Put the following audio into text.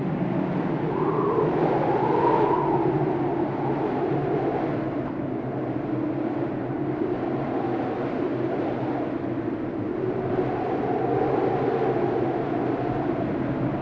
(no speech)